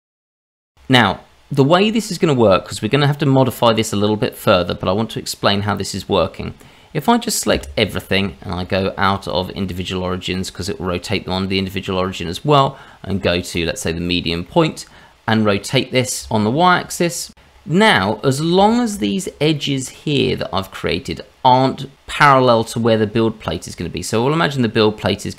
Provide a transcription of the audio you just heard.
Now, the way this is going to work, because we're going to have to modify this a little bit further, but I want to explain how this is working. If I just select everything and I go out of individual origins, because it will rotate them on the individual origin as well, and go to, let's say, the median point and rotate this on the y-axis. Now, as long as these edges here that I've created aren't parallel to where the build plate is going to be, so we'll imagine the build plate is